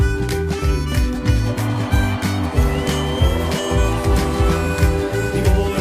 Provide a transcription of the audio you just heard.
(no speech)